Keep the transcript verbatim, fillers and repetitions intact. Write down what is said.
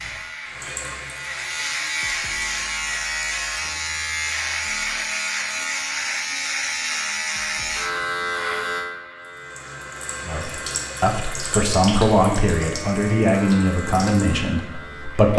For some prolonged period under the agony of a condemnation, but